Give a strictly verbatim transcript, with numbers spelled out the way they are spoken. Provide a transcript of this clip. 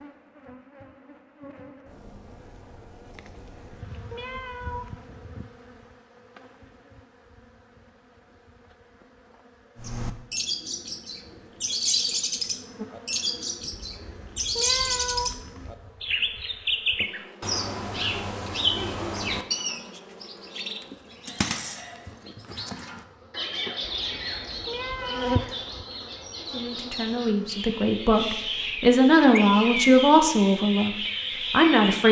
Meow. Beginning to turn the leaves of the great book is another law which you have also overlooked. I'm not afraid